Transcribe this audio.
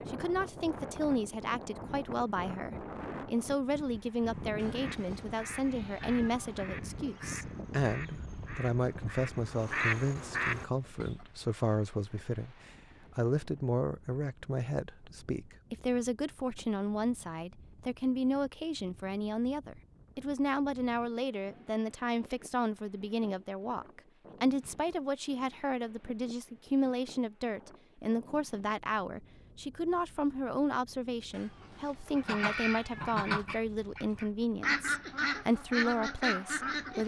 She could not think the Tilneys had acted quite well by her, in so readily giving up their engagement without sending her any message of excuse. And that I might confess myself convinced and confident so far as was befitting, I lifted more erect my head to speak. If there is a good fortune on one side, there can be no occasion for any on the other. It was now but an hour later than the time fixed on for the beginning of their walk, and in spite of what she had heard of the prodigious accumulation of dirt in the course of that hour, she could not from her own observation help thinking that they might have gone with very little inconvenience, and through Laura Place,